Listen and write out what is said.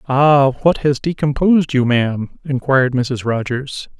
"Ah, what has decomposed you, ma'am?" inquired Mrs. Rogers.